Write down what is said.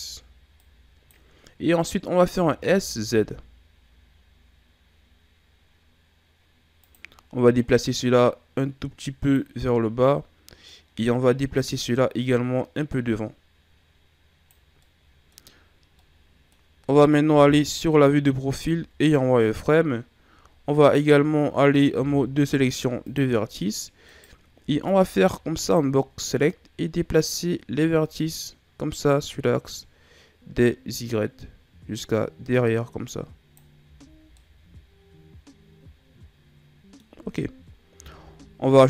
Et ensuite, on va faire un SZ. On va déplacer celui-là un tout petit peu vers le bas. Et on va déplacer celui-là également un peu devant. On va maintenant aller sur la vue de profil et en wireframe. On va également aller en mode de sélection de vertices. Et on va faire comme ça un box select et déplacer les vertices comme ça sur l'axe des Y jusqu'à derrière comme ça. Ok. On va